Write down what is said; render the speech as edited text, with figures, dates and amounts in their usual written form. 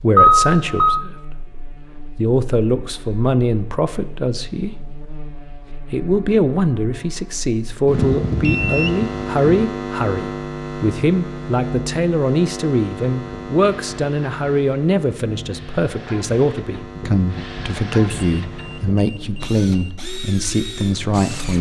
Whereat Sancho observed, "The author looks for money and profit, does he? It will be a wonder if he succeeds, for it'll be only hurry, hurry, with him like the tailor on Easter Eve, and works done in a hurry are never finished as perfectly as they ought to be." Come to forgive you and make you clean and set things right for you.